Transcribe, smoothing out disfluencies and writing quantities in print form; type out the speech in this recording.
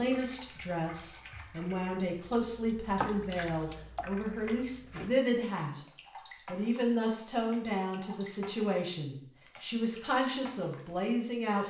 plainest dress and wound a closely patterned veil over her least vivid hat. But even thus toned down to the situation, she was conscious of blazing out